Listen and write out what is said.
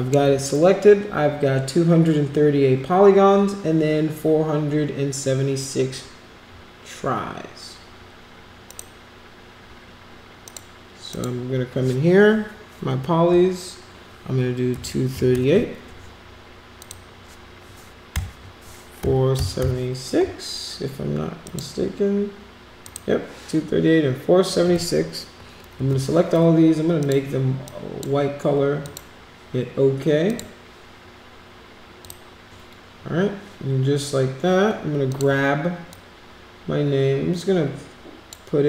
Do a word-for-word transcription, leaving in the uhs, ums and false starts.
I've got it selected. I've got two hundred thirty-eight polygons and then four hundred seventy-six tries. So I'm going to come in here, my polys, I'm going to do two thirty-eight, four seventy-six, if I'm not mistaken. Yep, two thirty-eight and four seventy-six. I'm going to select all of these. I'm going to make them white color. Hit OK. All right, and just like that, I'm going to grab my name. I'm just going to put it